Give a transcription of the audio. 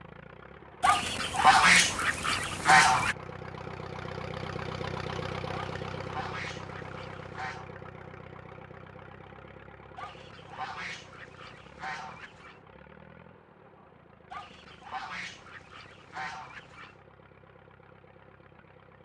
(no speech)